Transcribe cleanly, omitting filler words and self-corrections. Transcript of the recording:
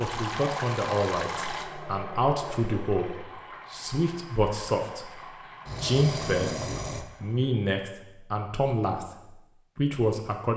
But we got under alright, and out through the hole. Swift but soft. Jim first, me next, and Tom last, which was according